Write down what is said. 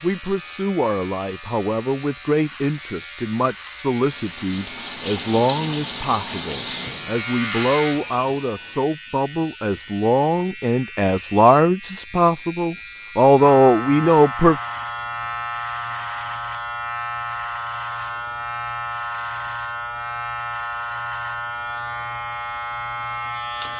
We pursue our life, however, with great interest and much solicitude as long as possible, as we blow out a soap bubble as long and as large as possible, although we know